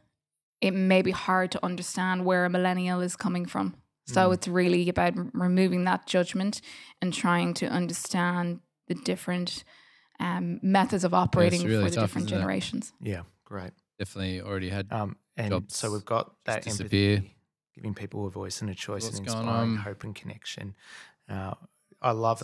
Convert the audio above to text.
it may be hard to understand where a millennial is coming from. So it's really about removing that judgment and trying to understand the different methods of operating really for the different generations. Yeah, great. Definitely already had jobs. So we've got that empathy, giving people a voice and a choice, and inspiring hope and connection. I love